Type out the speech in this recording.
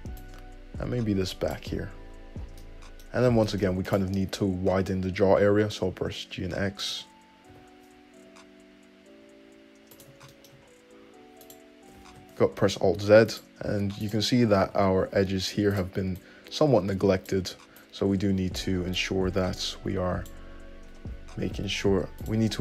and maybe this back here. And then once again, we kind of need to widen the jaw area, so I'll press G and X. Press Alt Z, and you can see that our edges here have been somewhat neglected. So we do need to ensure that we are making sure, we need to